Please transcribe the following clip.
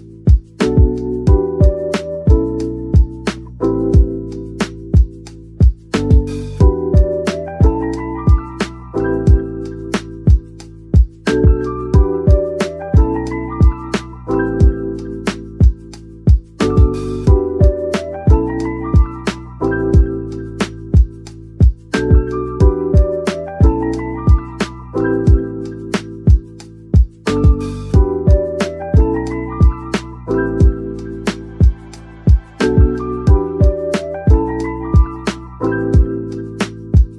(no speech)